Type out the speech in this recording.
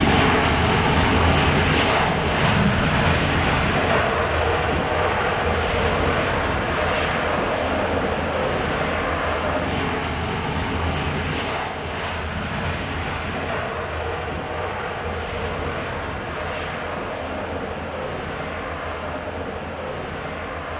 (no speech)